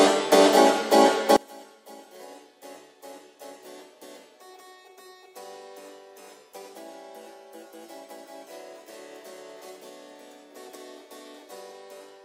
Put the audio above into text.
(no speech)